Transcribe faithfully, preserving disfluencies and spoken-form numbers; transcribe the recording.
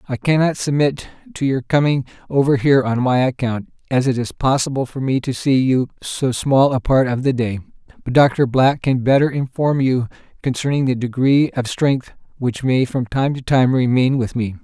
I cannot submit to your coming over here on my account, as it is possible for me to see you so small a part of the day. But Doctor Black can better inform you concerning the degree of strength which may from time to time remain with me.